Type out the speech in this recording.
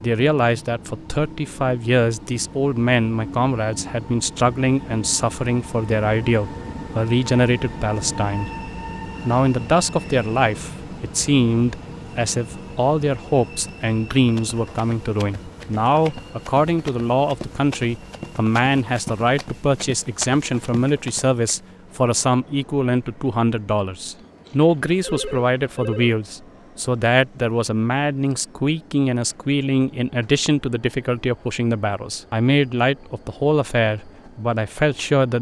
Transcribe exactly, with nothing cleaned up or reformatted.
They realized that for thirty-five years, these old men, my comrades, had been struggling and suffering for their ideal, a regenerated Palestine. Now in the dusk of their life, it seemed as if all their hopes and dreams were coming to ruin. Now, according to the law of the country, a man has the right to purchase exemption from military service for a sum equivalent to two hundred dollars. No grease was provided for the wheels, so that there was a maddening squeaking and a squealing in addition to the difficulty of pushing the barrows. I made light of the whole affair, but I felt sure that